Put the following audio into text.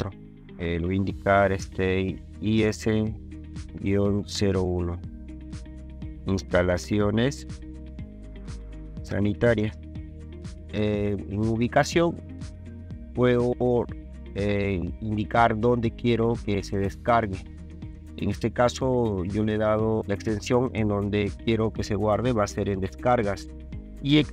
Le voy a indicar IS-01, instalaciones sanitarias. En ubicación puedo indicar dónde quiero que se descargue. En este caso yo le he dado la extensión en donde quiero que se guarde, va a ser en descargas, y